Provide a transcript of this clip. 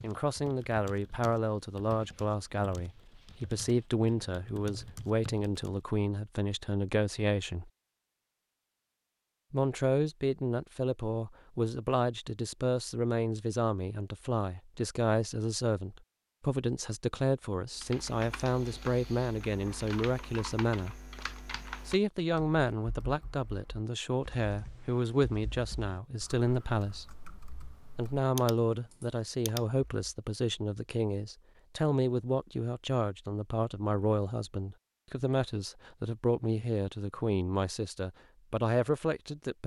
In crossing the gallery parallel to the large glass gallery, he perceived De Winter, who was waiting until the Queen had finished her negotiation. Montrose, beaten at Philiphaugh, was obliged to disperse the remains of his army and to fly, disguised as a servant. Providence has declared for us, since I have found this brave man again in so miraculous a manner. See if the young man with the black doublet and the short hair, who was with me just now, is still in the palace. And now, my lord, that I see how hopeless the position of the king is, tell me with what you are charged on the part of my royal husband. Think of the matters that have brought me here to the Queen, my sister, but I have reflected that